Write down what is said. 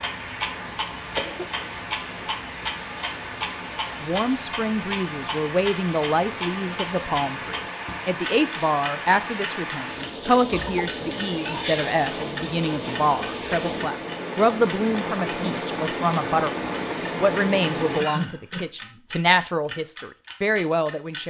Warm spring breezes were waving the light leaves of the palm tree. At the 8th bar, after this return, Tulloch adheres to the E instead of F at the beginning of the bar, treble clef. Rub the bloom from a peach or from a butterfly. What remains will belong to the kitchen, to natural history. Very well that when